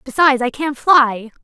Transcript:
Besides, I can't fly.